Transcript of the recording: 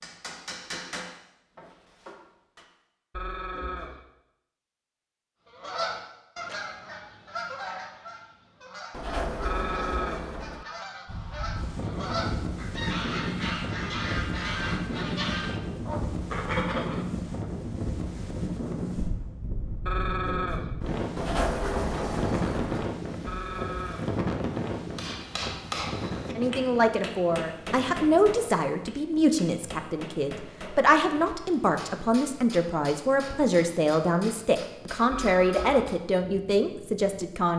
Anything like it afore. I have no desire to be mutinous, Captain Kidd, but I have not embarked upon this enterprise for a pleasure sail down the Styx. Contrary to etiquette, don't you think? Suggested Con.